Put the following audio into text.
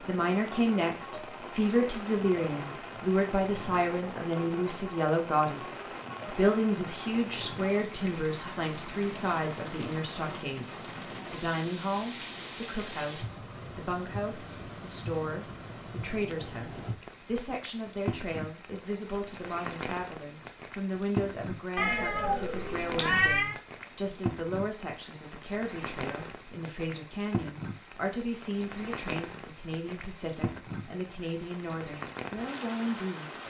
The miner came next, fevered to delirium, lured by the siren of an elusive yellow goddess. Buildings of huge squared timbers flanked 3 sides of the inner stockades: the dining hall, the cookhouse, the bunkhouse, the store, the trader's house. This section of their trail is visible to the modern traveler from the windows of a Grand Trunk Pacific Railway train, just as the lower sections of the Caribou Trail in the Fraser Canyon are to be seen from the trains of the Canadian Pacific and the Canadian Northern. Very well indeed.